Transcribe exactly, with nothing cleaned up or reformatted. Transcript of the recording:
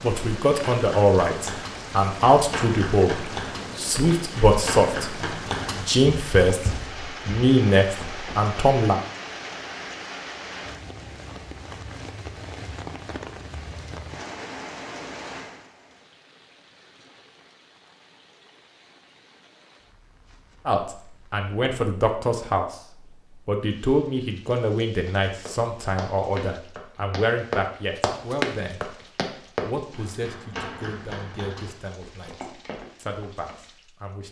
But we got on the all right, and out through the hole. Swift but soft. Jim first, me next, and Tom last. Out and went for the doctor's house, but they told me he'd gone away in the night sometime or other and weren't back yet. Well then, what possessed you to go down there this time of night? Saddlebags and we